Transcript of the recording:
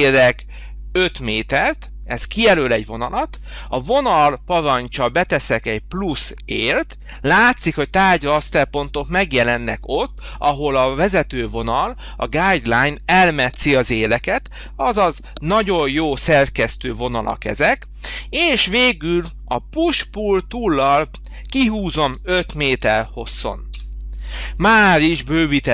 engedek 5 métert, ez kijelöl egy vonalat, a vonal parancsal beteszek egy plusz ért, látszik, hogy tárgy rasterpontok megjelennek ott, ahol a vezetővonal, a guideline elmetszi az éleket, azaz nagyon jó szerkesztő vonalak ezek, és végül a push-pull tool-lal kihúzom 5 méter hosszon. Már is bővítettem